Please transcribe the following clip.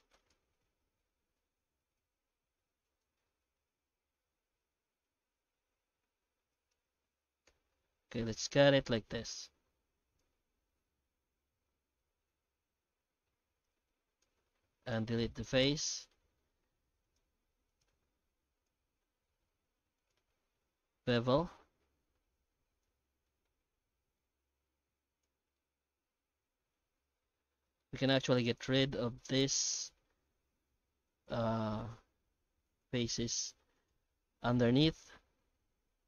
Okay, let's cut it like this. And delete the face. Bevel. We can actually get rid of this faces underneath.